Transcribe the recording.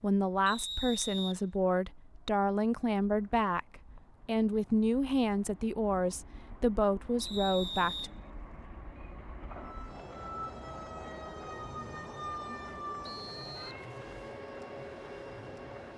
When the last person was aboard, Darling clambered back, and with new hands at the oars, the boat was rowed back to